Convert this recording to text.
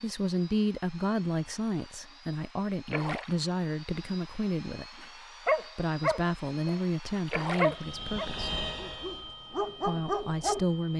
This was indeed a godlike science, and I ardently desired to become acquainted with it. But I was baffled in every attempt I made for its purpose, while I still remained